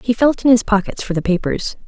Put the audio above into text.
He felt in his pockets for the papers.